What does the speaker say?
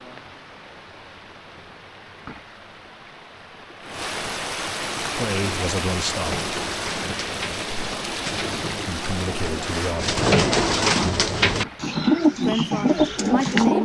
Play was a don't stop. Communicated to the audience. Grandfather, like the name